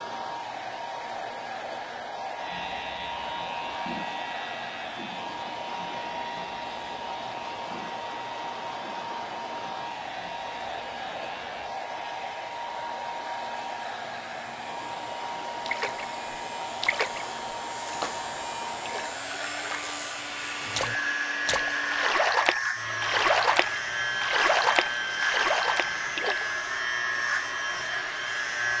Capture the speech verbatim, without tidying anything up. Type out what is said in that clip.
(no speech)